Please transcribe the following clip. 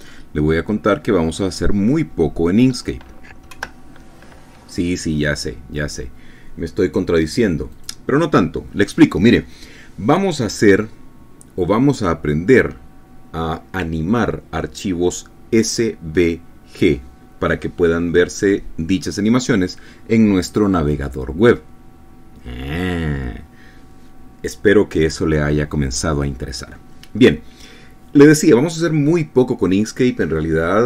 Le voy a contar que vamos a hacer muy poco en Inkscape. Sí, ya sé. Me estoy contradiciendo, pero no tanto. Le explico, mire. Vamos a aprender a animar archivos SVG para que puedan verse dichas animaciones en nuestro navegador web. Espero que eso le haya comenzado a interesar. Bien, le decía, vamos a hacer muy poco con Inkscape. En realidad